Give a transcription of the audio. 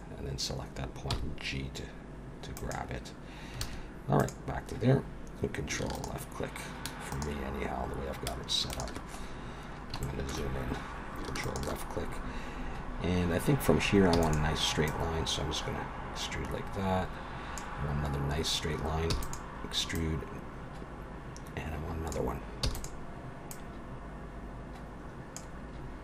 and then select that point G to grab it. All right, back to there. Quick control left click for me anyhow, the way I've got it set up. I'm going to zoom in, control left click. And I think from here I want a nice straight line, so I'm just going to extrude like that. I want another nice straight line, extrude, and I want another one.